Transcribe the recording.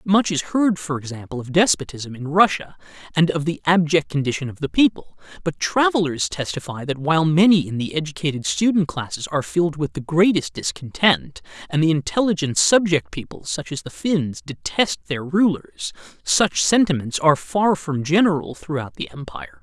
Much is heard, for example, of despotism in Russia and of the abject condition of the people, but travelers testify that while many in the educated student classes are filled with the greatest discontent, and the intelligent subject peoples, such as the Finns, detest their rulers, such sentiments are far from general throughout the empire.